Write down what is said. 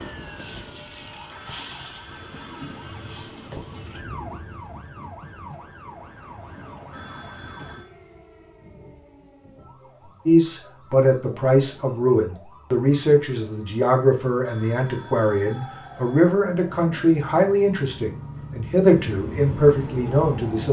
But at the price of ruin. The researches of the geographer and the antiquarian, a river and a country highly interesting, and hitherto imperfectly known to the